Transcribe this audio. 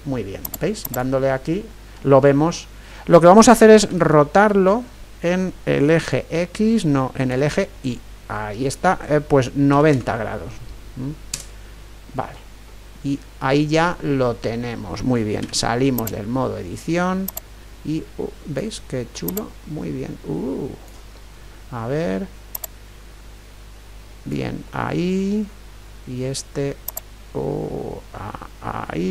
Muy bien, ¿veis? Dándole aquí lo vemos. Lo que vamos a hacer es rotarlo en el eje X, no en el eje Y. Ahí está, pues 90 grados. Vale. Y ahí ya lo tenemos. Muy bien. Salimos del modo edición. Y, ¿veis? Qué chulo. Muy bien. A ver. Bien, ahí. Y este. Ahí.